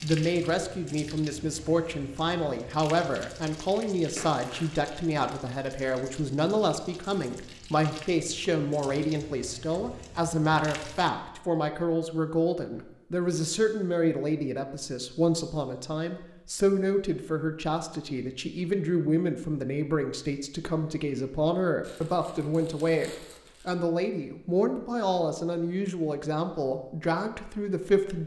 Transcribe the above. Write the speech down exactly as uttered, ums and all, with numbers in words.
The maid rescued me from this misfortune finally. However, on calling me aside, she decked me out with a head of hair which was nonetheless becoming. My face shone more radiantly still, as a matter of fact, for my curls were golden. There was a certain married lady at Ephesus, once upon a time, so noted for her chastity that she even drew women from the neighboring states to come to gaze upon her, rebuffed and went away. And the lady, mourned by all as an unusual example, dragged through the fifth